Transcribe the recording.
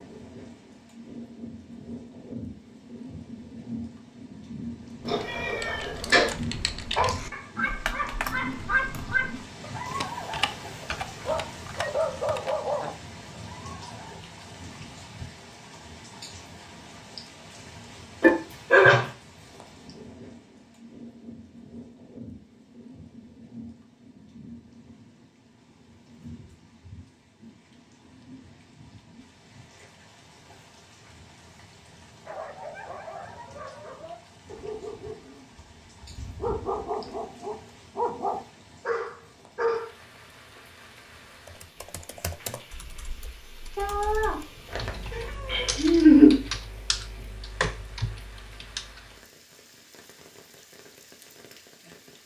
(no speech)